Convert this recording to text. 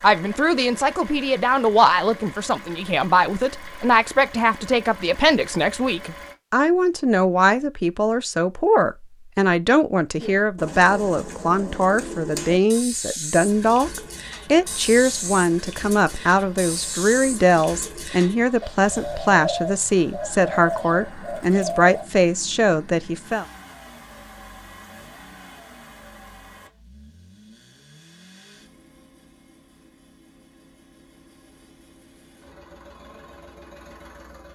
I've been through the encyclopedia down to Y looking for something you can't buy with it, and I expect to have to take up the appendix next week. I want to know why the people are so poor, and I don't want to hear of the Battle of Clontarf for the Danes at Dundalk. It cheers one to come up out of those dreary dells and hear the pleasant plash of the sea, said Harcourt, and his bright face showed that he felt.